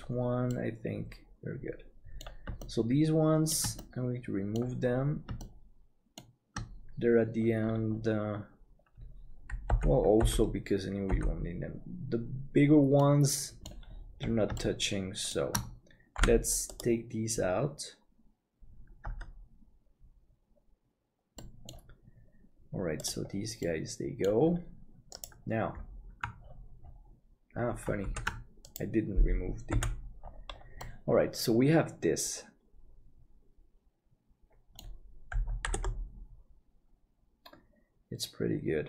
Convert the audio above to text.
one, I think we're good. So these ones, I'm going to remove them. They're at the end. Well, also because anyway you won't need them. The bigger ones, they're not touching, so let's take these out. All right, so these guys, they go. Now, funny, I didn't remove the. All right, so we have this. It's pretty good.